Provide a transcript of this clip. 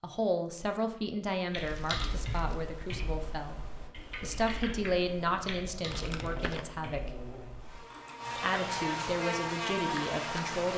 A hole several feet in diameter marked the spot where the crucible fell. The stuff had delayed not an instant in working its havoc. Attitude, there was a rigidity of controlled